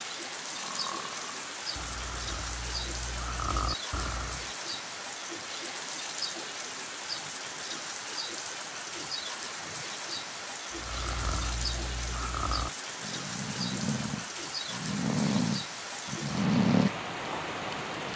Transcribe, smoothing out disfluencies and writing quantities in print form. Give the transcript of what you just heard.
(no speech)